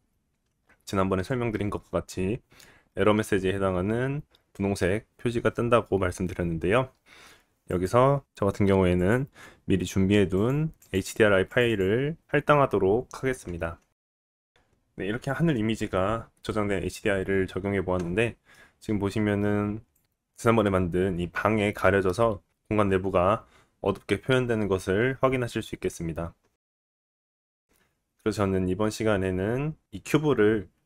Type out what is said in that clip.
지난번에 설명드린 것과 같이 에러 메시지에 해당하는 분홍색 표지가 뜬다고 말씀드렸는데요. 여기서 저 같은 경우에는 미리 준비해둔 HDRI 파일을 할당하도록 하겠습니다. 네, 이렇게 하늘 이미지가 저장된 HDRI를 적용해 보았는데, 지금 보시면은 지난번에 만든 이 방에 가려져서 공간 내부가 어둡게 표현되는 것을 확인하실 수 있겠습니다. 그래서 저는 이번 시간에는 이 큐브를